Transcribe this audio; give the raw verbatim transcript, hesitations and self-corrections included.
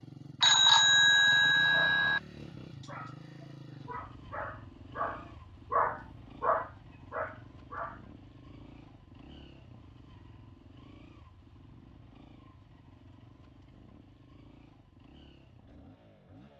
(no speech)